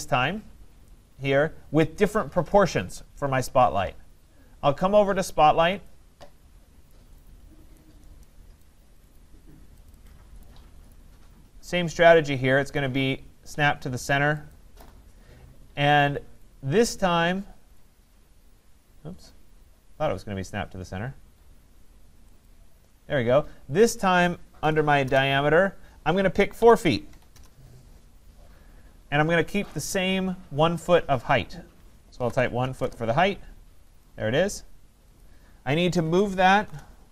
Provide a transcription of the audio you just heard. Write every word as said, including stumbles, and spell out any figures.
time here with different proportions for my spotlight. I'll come over to Spotlight. Same strategy here. It's going to be snap to the center. And this time, oops, thought it was going to be snap to the center. There we go. This time, under my diameter, I'm going to pick four feet. And I'm going to keep the same one foot of height. So I'll type one foot for the height. There it is. I need to move that